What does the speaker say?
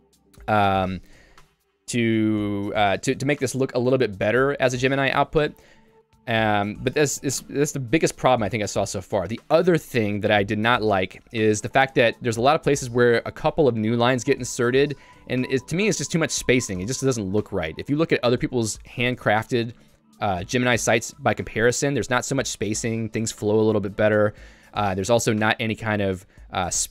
to make this look a little bit better as a Gemini output. But that's the biggest problem I think I saw so far. The other thing that I did not like is the fact that there's a lot of places where a couple of new lines get inserted, and to me it's just too much spacing. It just doesn't look right. If you look at other people's handcrafted Gemini sites by comparison, there's not so much spacing. Things flow a little bit better. There's also not any kind of